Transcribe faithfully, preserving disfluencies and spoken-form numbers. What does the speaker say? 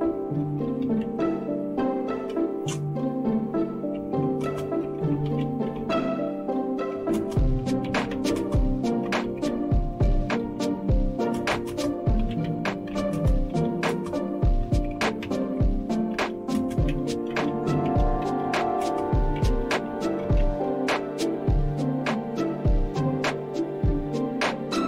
(no speech)